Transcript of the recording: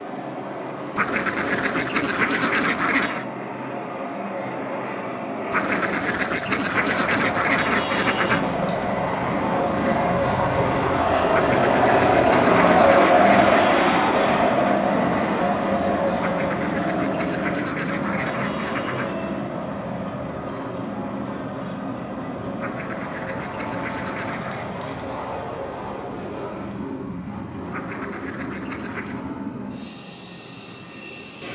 (no speech)